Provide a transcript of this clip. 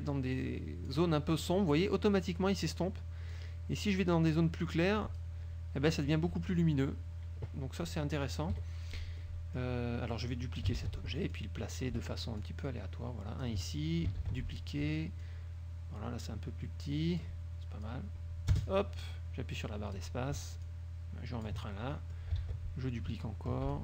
dans des zones un peu sombres, vous voyez, automatiquement il s'estompe. Et si je vais dans des zones plus claires, eh ben, ça devient beaucoup plus lumineux. Donc ça c'est intéressant. Alors je vais dupliquer cet objet et puis le placer de façon un petit peu aléatoire. Voilà, un ici, dupliquer. Voilà, là c'est un peu plus petit, c'est pas mal. Hop, j'appuie sur la barre d'espace. Je vais en mettre un là. Je duplique encore.